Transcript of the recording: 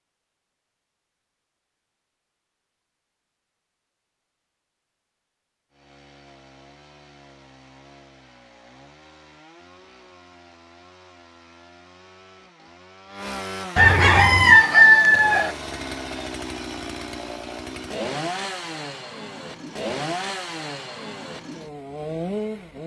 (no speech)